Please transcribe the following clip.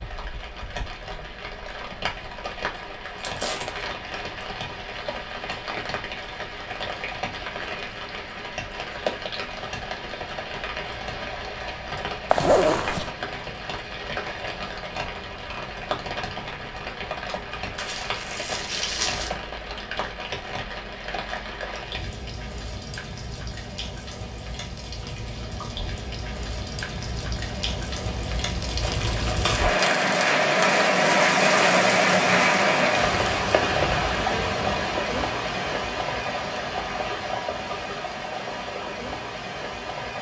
(no speech)